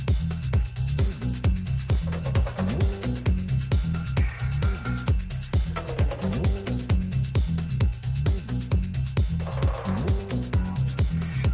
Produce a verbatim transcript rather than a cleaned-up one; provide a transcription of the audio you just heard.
(no speech)